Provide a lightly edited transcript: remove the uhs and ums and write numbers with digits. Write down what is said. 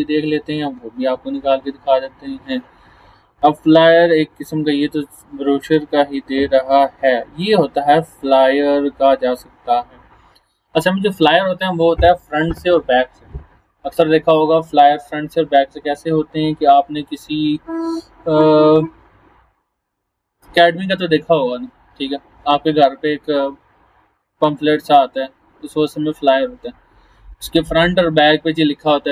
देख लेते हैं, वो भी आपको निकाल के दिखा देते हैं। अब फ्लायर एक किस्म का, ये तो ब्रोशर का ही दे रहा है, ये होता है फ्लायर का जा सकता है। असल में जो फ्लायर होते हैं वो होता है फ्रंट से और बैक से। अक्सर देखा होगा फ्लायर फ्रंट से और बैक से कैसे होते हैं कि आपने किसी अकेडमी का तो देखा होगा ना, ठीक है, आपके घर पे एक पम्फलेट सा आता है, उस में फ्लायर होता है, उसके फ्रंट और बैक पे जो लिखा होता है